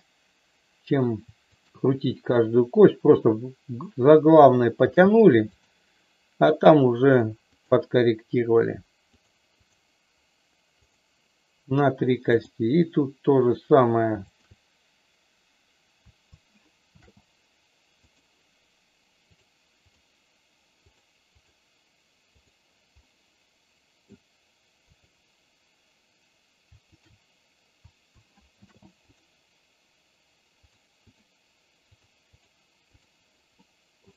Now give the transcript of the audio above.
чем крутить каждую кость. Просто заглавной потянули, а там уже подкорректировали на 3 кости. И тут то же самое.